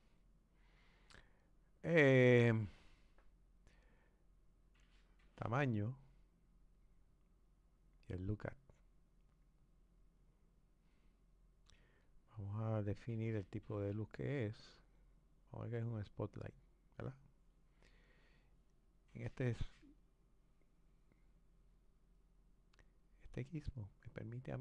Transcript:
Tamaño y el lookup. Vamos a definir el tipo de luz que es. Vamos a ver que es un spotlight, ¿verdad? En este gizmo me permite a